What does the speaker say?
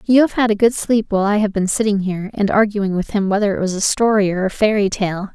You have had a good sleep while I have been sitting here and arguing with him whether it was a story or a fairy tale.